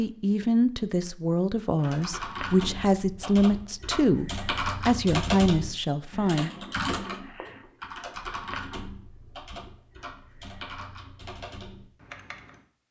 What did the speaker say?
even to this world of ours, which has its limits too, as your highness shall find.